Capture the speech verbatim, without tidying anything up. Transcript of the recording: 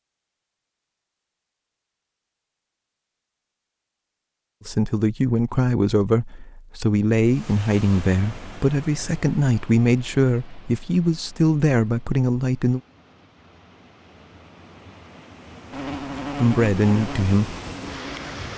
until the hue and cry was over, so we lay in hiding there. But every second night we made sure if he was still there by putting a light in the and bread and meat to him.